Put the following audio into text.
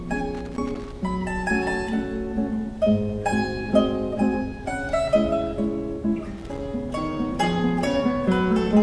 (no speech)